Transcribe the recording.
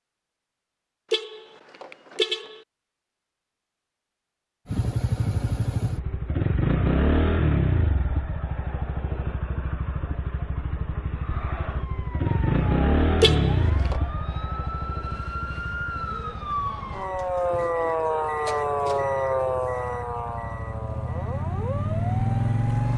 (no speech)